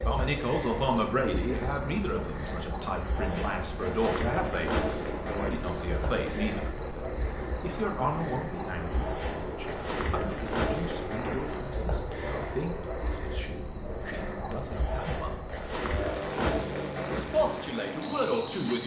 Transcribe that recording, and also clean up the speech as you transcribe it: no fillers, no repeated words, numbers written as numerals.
Farmer Nichols or Farmer Brady have neither of them such a tight princess for a daughter, have they? Though I did not see her face neither. If your honour won't be angry, Lordship, I will introduce you to your cousins. Think, says she does have Pamela. Expostulate a word or two with